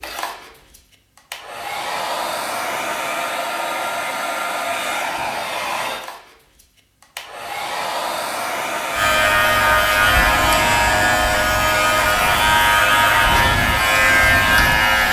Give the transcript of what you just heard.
(no speech)